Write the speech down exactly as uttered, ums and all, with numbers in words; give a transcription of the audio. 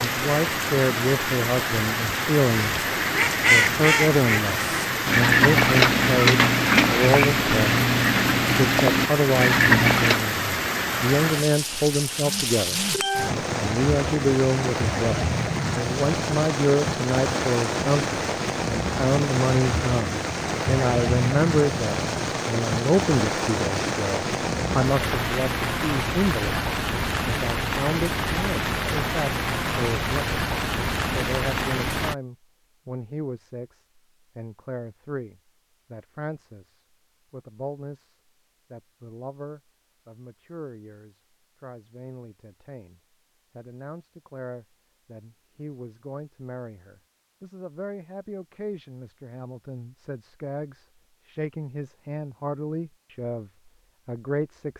His wife shared with her husband the feeling of her bitterness and with him played a role of death, which had otherwise been abandoned. The younger man pulled himself together and re-entered the room with his brother. I went to my bureau tonight for something and found the money gone. And I remembered that when I opened it two days ago, I must have left the key in the lock, and I found it tonight. In fact, there was nothing. So there had been a time when he was six and Claire three, that Frances, with a boldness that the lover of mature years tries vainly to attain, had announced to Clara that he was going to marry her. "This is a very happy occasion, Mister Hamilton," said Skaggs, shaking his hand heartily. "Of a great success.